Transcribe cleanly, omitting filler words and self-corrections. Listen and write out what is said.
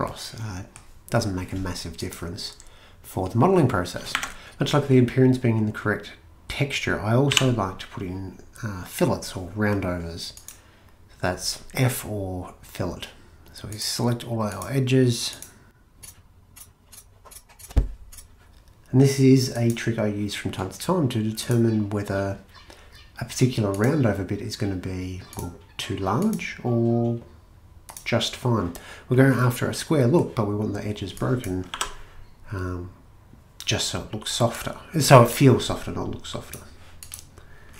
doesn't make a massive difference for the modelling process. Much like the appearance being in the correct texture, I also like to put in fillets or roundovers. That's F or fillet. So we select all our edges. And this is a trick I use from time to time to determine whether a particular roundover bit is going to be, well, too large or just fine. We're going after a square look, but we want the edges broken just so it looks softer. So it feels softer, not looks softer.